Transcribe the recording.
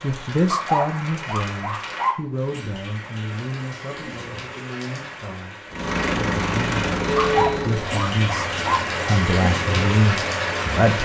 With this thought in his brain, he rode down from the luminous upper level of the moon sky with the mist and black relief. A